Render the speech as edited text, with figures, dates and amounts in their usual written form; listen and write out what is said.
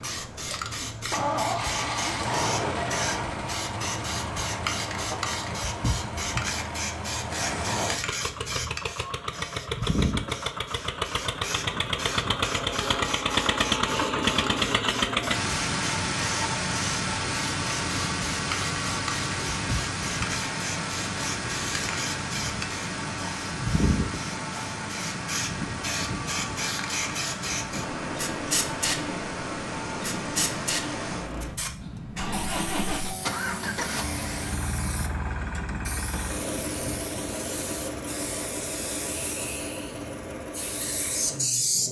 (no speech)